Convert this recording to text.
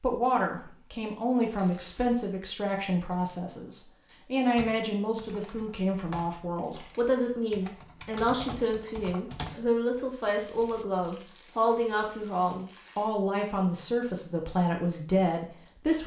But water came only from expensive extraction processes. And I imagine most of the food came from off-world. What does it mean? And now she turned to him, her little face all aglow, holding out her arms. All life on the surface of the planet was dead. This